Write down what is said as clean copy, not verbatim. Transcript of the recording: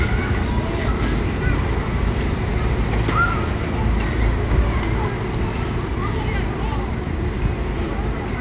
(no speech)